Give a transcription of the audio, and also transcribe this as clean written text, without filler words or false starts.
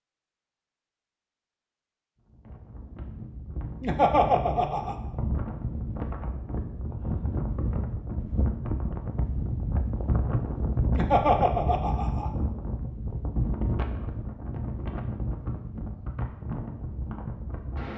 (no speech)